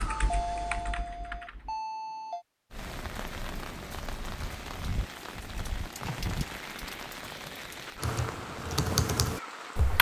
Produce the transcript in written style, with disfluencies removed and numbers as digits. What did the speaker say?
(no speech)